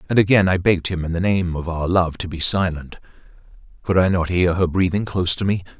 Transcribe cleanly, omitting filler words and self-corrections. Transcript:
and again I begged him in the name of our love to be silent. Could I not hear her breathing close to me?